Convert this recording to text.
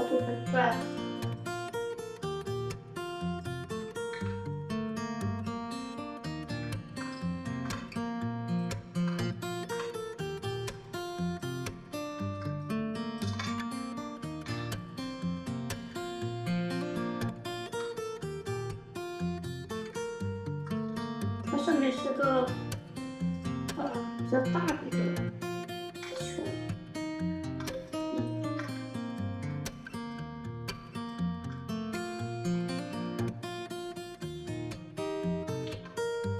keep a breath. Misalnya setengah gitu.